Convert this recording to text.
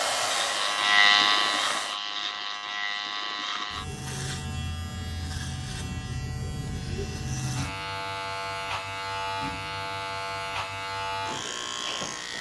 (no speech)